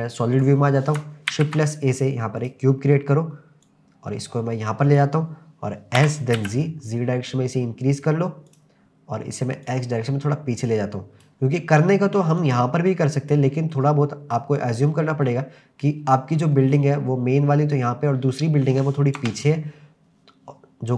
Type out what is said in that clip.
solid view में आ जाता हूँ, Shift+A से यहाँ पर एक क्यूब क्रिएट करो और इसको मैं यहाँ पर ले जाता हूँ और S देन Z डायरेक्शन में इसे इंक्रीज कर लो और इसे मैं X डायरेक्शन में थोड़ा पीछे ले जाता हूँ, क्योंकि करने का तो हम यहाँ पर भी कर सकते हैं, लेकिन थोड़ा बहुत आपको एज्यूम करना पड़ेगा कि आपकी जो बिल्डिंग है वो मेन वाली तो यहाँ पे और दूसरी बिल्डिंग है वो थोड़ी पीछे है, जो